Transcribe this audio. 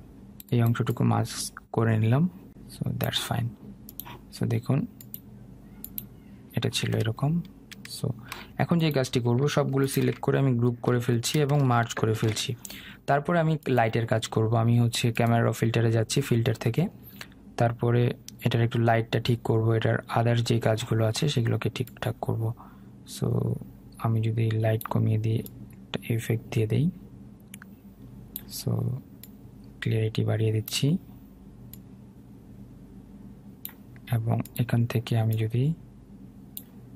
এই অংশটুকু মাস্ক করে নিলাম। So that's fine. সো দেখুন এটা ছিল এরকম। সো এখন যে কাজটি করব, সবগুলো সিলেক্ট করে আমি গ্রুপ করে ফেলছি এবং মার্জ করে ফেলছি। তারপরে আমি লাইটের কাজ করব। আমি হচ্ছে ক্যামেরা ফিল্টারে যাচ্ছি, ফিল্টার থেকে তারপরে এটার একটু লাইটটা ঠিক করব, এটার আদার্স যে কাজগুলো আছে সেগুলোকে ঠিকঠাক করব। সো আমি যদি লাইট কমিয়ে দিই, একটা এফেক্ট দিয়ে দিই, সো ক্লিয়ারিটি বাড়িয়ে দিচ্ছি এবং এখান থেকে আমি যদি